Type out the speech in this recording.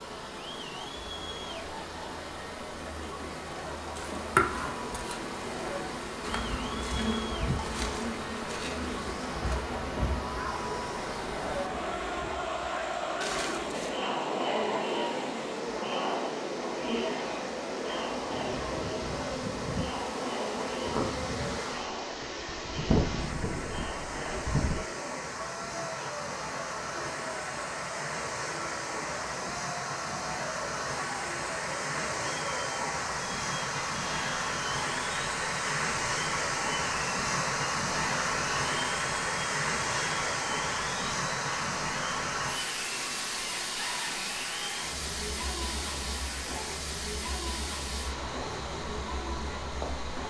(no speech)